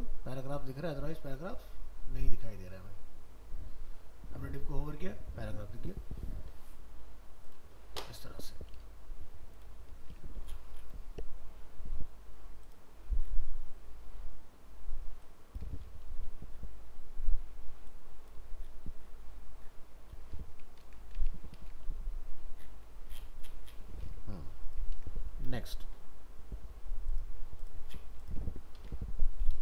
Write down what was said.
Paragraph दिख रहा है, अदरवाइज पैराग्राफ नहीं दिखाई दे रहा है हमें। हमने डिव को होवर किया, पैराग्राफ दिख गया इस तरह से। नेक्स्ट